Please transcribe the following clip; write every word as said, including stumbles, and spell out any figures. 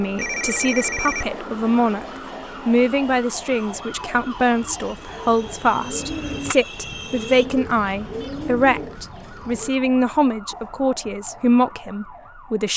me to see this puppet of a monarch, moving by the strings which Count Bernstorff holds fast, sit, with vacant eye, erect, receiving the homage of courtiers who mock him with a